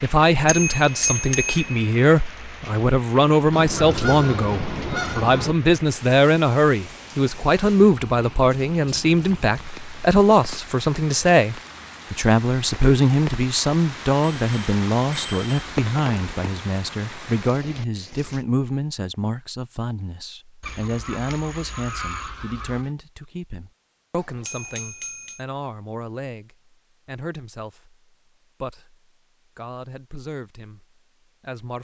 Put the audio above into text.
If I hadn't had something to keep me here, I would have run over myself long ago, for I've some business there in a hurry." He was quite unmoved by the parting, and seemed, in fact, at a loss for something to say. The traveller, supposing him to be some dog that had been lost or left behind by his master, regarded his different movements as marks of fondness, and as the animal was handsome, he determined to keep him. Broken something, an arm or a leg, and hurt himself, but God had preserved him, as